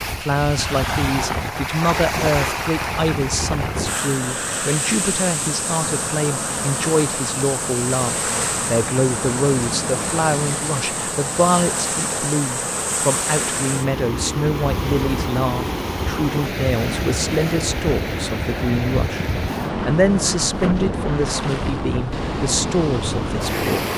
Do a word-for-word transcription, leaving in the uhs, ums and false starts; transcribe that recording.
Flowers like these did Mother Earth great idols summits strew, when Jupiter, his heart aflame, enjoyed his lawful love. There glowed the rose, the flowering rush, the violets deep blue. From out green meadows snow-white lilies laughed, truding gales with slender stalks of the green rush. And then suspended from the smoky beam, the stores of this port,